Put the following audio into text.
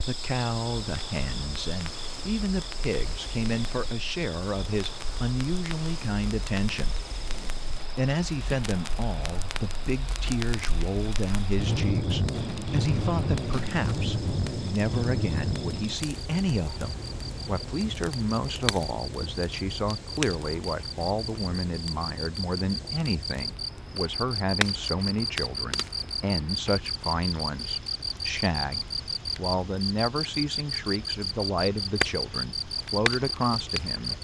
The cow, the hens, and even the pigs came in for a share of his unusually kind attention. And as he fed them all, the big tears rolled down his cheeks, as he thought that perhaps never again would he see any of them. What pleased her most of all was that she saw clearly what all the women admired more than anything was her having so many children, and such fine ones. Shag, while the never-ceasing shrieks of delight of the children floated across to him